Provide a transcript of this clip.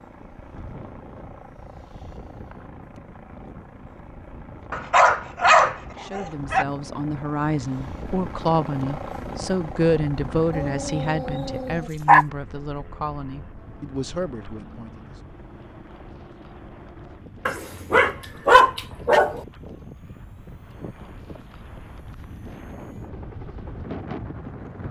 Showed themselves on the horizon. Poor Claw Bunny, so good and devoted as he had been to every member of the little colony. It was Herbert who had pointed us.